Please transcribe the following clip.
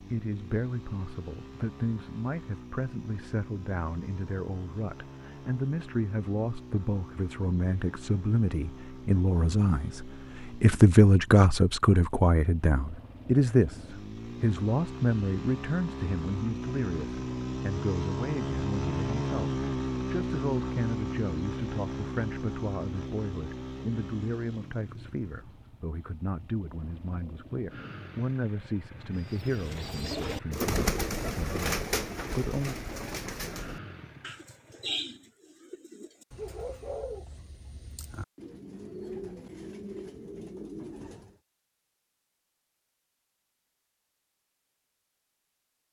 It is barely possible that things might have presently settled down into their old rut, and the mystery have lost the bulk of its romantic sublimity in Laura's eyes, if the village gossips could have quieted down. It is this: his lost memory returns to him when he is delirious, and goes away again when he is himself, just as old Canada Joe used to talk the French patois of his boyhood in the delirium of typhus fever, though he could not do it when his mind was clear. One never ceases to make a hero of himself, but only...